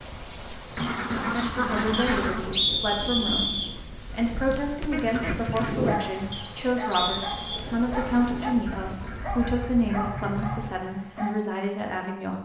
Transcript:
Other delegates fled from Rome, and protesting against the forced election chose Robert, son of the Count of Geneva, who took the name of Clement VII and resided at Avignon.